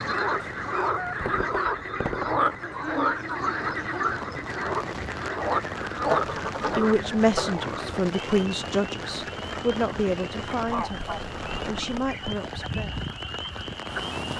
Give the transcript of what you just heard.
in which messengers from the Queen's judges would not be able to find her, and she might perhaps bear.